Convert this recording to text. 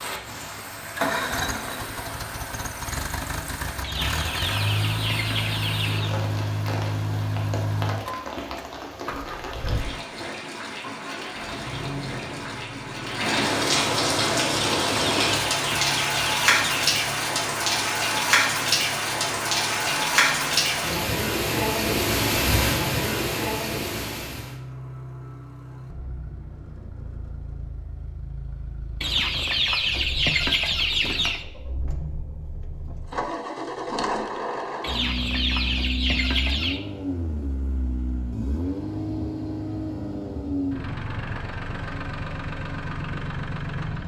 (no speech)